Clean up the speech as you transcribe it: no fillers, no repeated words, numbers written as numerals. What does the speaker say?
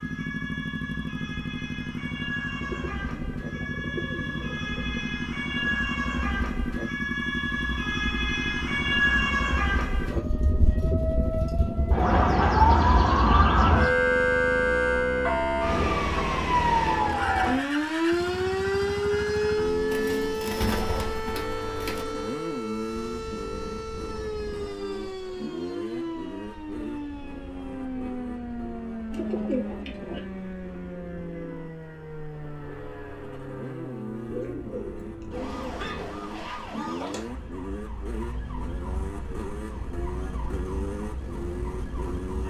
(no speech)